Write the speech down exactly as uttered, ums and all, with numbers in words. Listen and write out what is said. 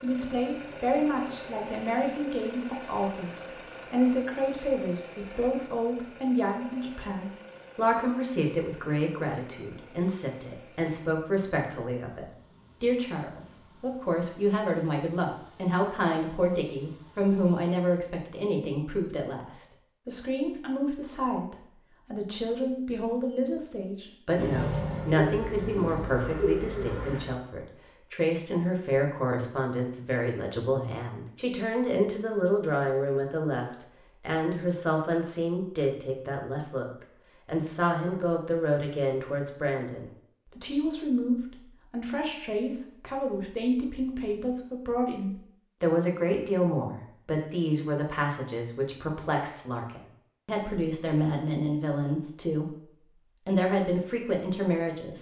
It is played very much like the American game of autos, and is a great favorite with both old and young in Japan. Larcom received it with great gratitude, and sipped it, and spoke respectfully of it. Dear Charles, of course you have heard of my good luck, and how kind poor Dickie, from whom I never expected anything, proved at last. The screens are moved aside, and the children behold a little stage. But no, nothing could be more perfectly distinct than Chelford, traced in her fair correspondent's very legible hand. She turned into the little drawing room at the left, and, herself unseen, did take that last look, and saw him go up the road again towards Brandon. The tea was removed, and fresh trays, covered with dainty pink papers, were brought in. There was a great deal more, but these were the passages which perplexed Larkin. They had produced their madmen and villains, too, and there had been frequent intermarriages,